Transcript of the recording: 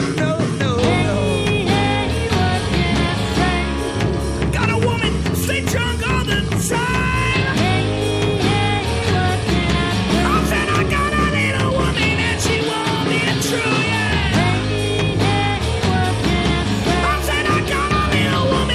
(no speech)